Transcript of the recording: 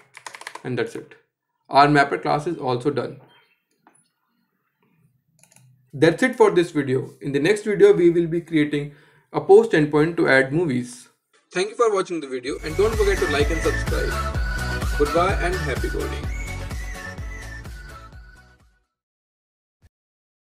and that's it. Our mapper class is also done. That's it for this video. In the next video, we will be creating a post endpoint to add movies. Thank you for watching the video and don't forget to like and subscribe. Goodbye and happy coding.